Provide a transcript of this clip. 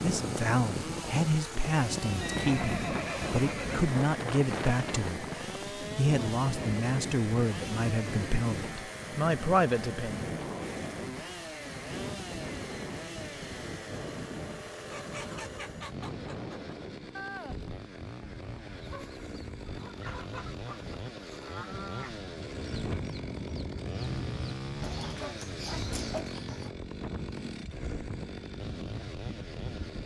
This valley had his past in its keeping, but it could not give it back to him. He had lost the master word that might have compelled it. My private opinion.